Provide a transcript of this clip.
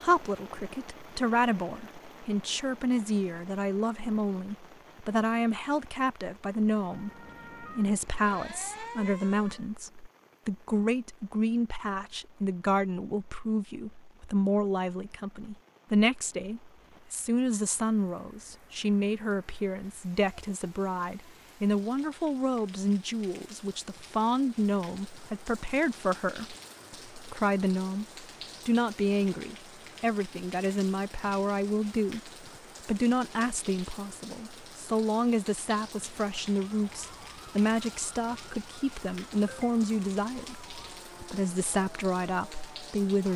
Hop, little cricket, to Ratibor, and chirp in his ear that I love him only, but that I am held captive by the gnome in his palace under the mountains. The great green patch in the garden will prove you with a more lively company. The next day, as soon as the sun rose, she made her appearance decked as a bride in the wonderful robes and jewels which the fond gnome had prepared for her. Cried the gnome, "Do not be angry. Everything that is in my power I will do, but do not ask the impossible. So long as the sap was fresh in the roots, the magic stuff could keep them in the forms you desired. But as the sap dried up, they withered